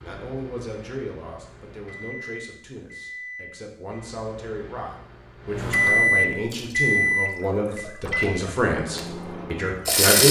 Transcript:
Not only was Algeria lost, but there was no trace of Tunis, except one solitary rock, which was crowned by an ancient tomb of one of the kings of France, Major